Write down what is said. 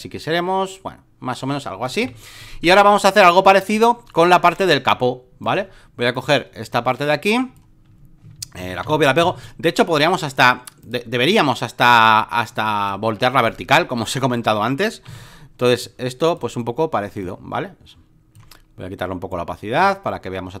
Así que seremos, bueno, más o menos algo así. Y ahora vamos a hacer algo parecido con la parte del capó, ¿vale? Voy a coger esta parte de aquí, la copio, la pego. De hecho, podríamos deberíamos hasta voltearla vertical, como os he comentado antes. Entonces, esto pues un poco parecido, ¿vale? Voy a quitarle un poco la opacidad para que veamos